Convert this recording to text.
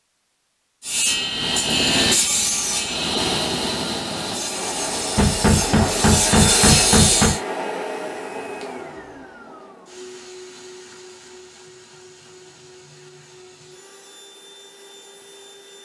(no speech)